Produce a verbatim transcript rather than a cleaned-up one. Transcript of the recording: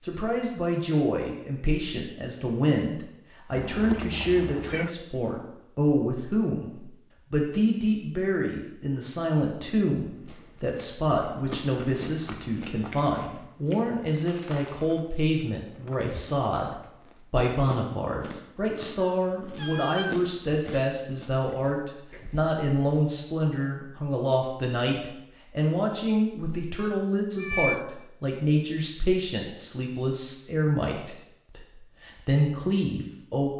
Surprised by joy, impatient as the wind, I turn to share the transport, oh, with whom? But thee deep buried in the silent tomb, that spot which no vicissitude can find, worn as if thy cold pavement were a sod, by Bonaparte. Bright star, would I were steadfast as thou art, not in lone splendor hung aloft the night, and watching with eternal lids apart, like nature's patient sleepless eremite. Then cleave, O